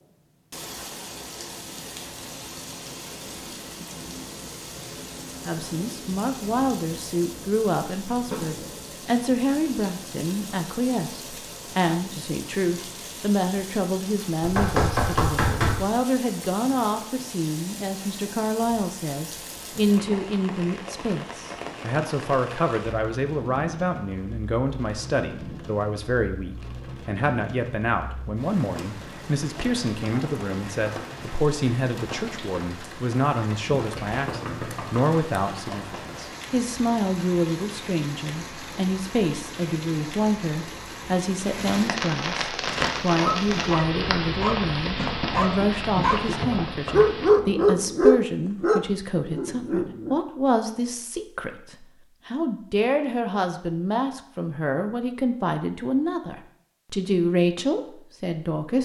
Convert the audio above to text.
Absence, Mark Wilder's suit grew up and prospered, and Sir Harry Bracton acquiesced, and, to say truth, the matter troubled his manly breast a little. Wilder had gone off the scene, as Mr. Carlyle says, into infinite space. I had so far recovered that I was able to rise about noon and go into my study, though I was very weak, and had not yet been out, when one morning Mrs. Pearson came into the room and said the porcine head of the churchwarden was not on his shoulders by accident, nor without significance. His smile grew a little stranger, and his face a degree whiter, as he set down his glass, quietly glided a little away, and brushed off with his handkerchief the aspersion which his coat had suffered. What was this secret? How dared her husband mask from her what he confided to another? "To do, Rachel?" said Dorcas.